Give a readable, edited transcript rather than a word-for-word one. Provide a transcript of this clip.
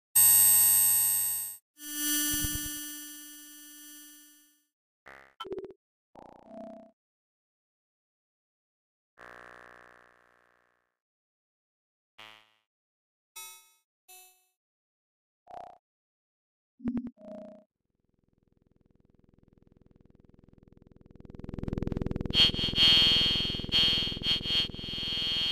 (no speech)